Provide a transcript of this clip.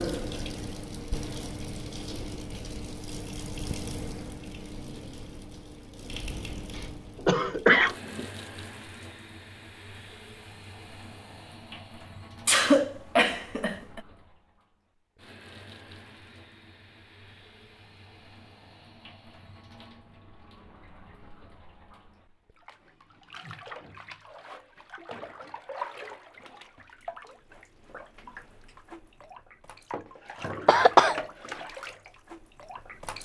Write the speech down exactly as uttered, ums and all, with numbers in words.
(no speech)